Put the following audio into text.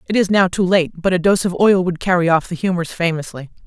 It is now too late, but a dose of oil would carry off the humors famously.